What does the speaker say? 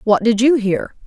What did you hear?